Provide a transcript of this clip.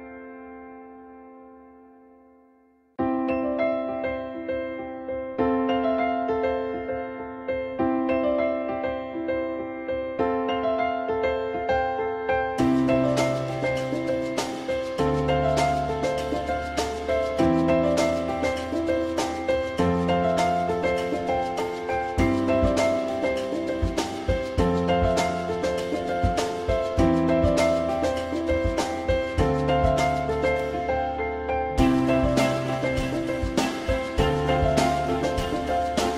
(no speech)